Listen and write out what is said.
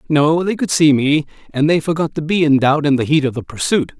No, they could see me, and they forgot to be in doubt in the heat of the pursuit.